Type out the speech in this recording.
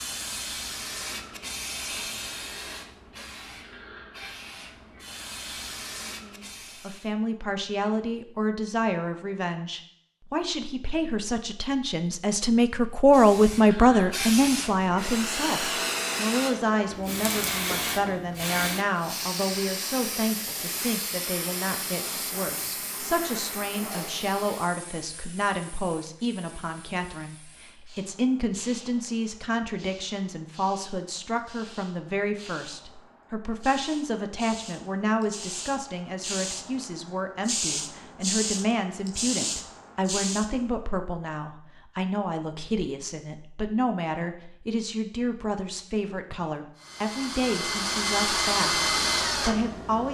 Of family partiality or a desire of revenge. Why should he pay her such attentions as to make her quarrel with my brother and then fly off himself? Marilla's eyes will never be much better than they are now, although we are so thankful to think that they will not get worse. Such a strain of shallow artifice could not impose even upon Catherine. Its inconsistencies, contradictions, and falsehoods struck her from the very first. Her professions of attachment were now as disgusting as her excuses were empty, and her demands impudent. I wear nothing but purple now. I know I look hideous in it, but no matter. It is your dear brother's favorite color. Every day since he left Bath, but have always